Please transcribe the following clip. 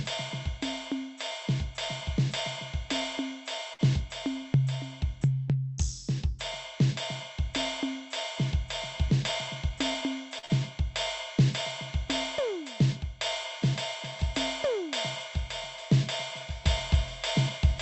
(no speech)